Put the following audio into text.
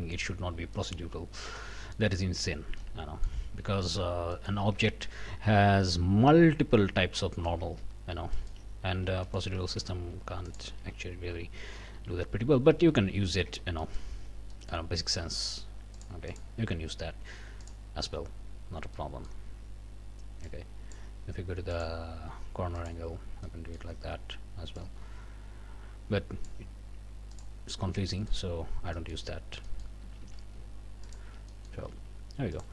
it should not be procedural. That is insane, you know, because an object has multiple types of normal, you know, and procedural system can't actually really do that pretty well, but you can use it, you know, basic sense. Okay, you can use that as well, not a problem. Okay, if you go to the corner angle, I can do it like that as well, but it's confusing, so I don't use that. So there we go.